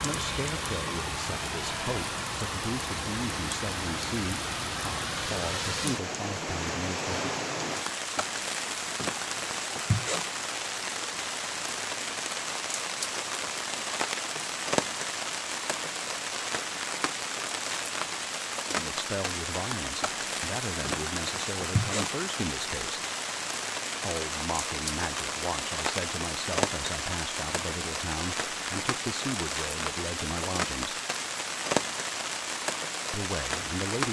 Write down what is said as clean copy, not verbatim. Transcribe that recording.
No scarecrow would accept this coat, but the Duke of D, who suddenly sued, falls a single £5 note. Spelled with violence. That event would necessarily come first in this case. Oh, mocking magic watch, I said to myself as I passed out of the little town and took the seaward road that led to my lodgings. The way, and the lady